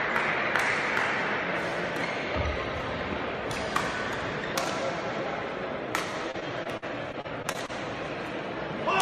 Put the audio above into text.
(no speech)